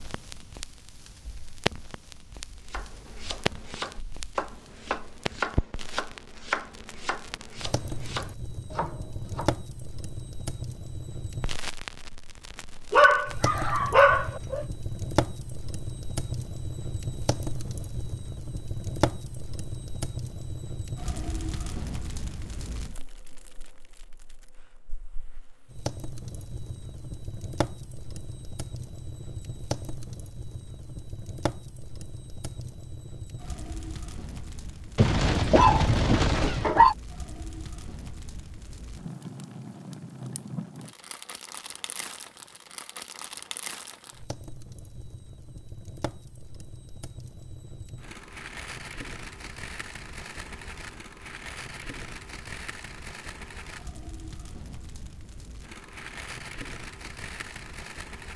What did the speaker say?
(no speech)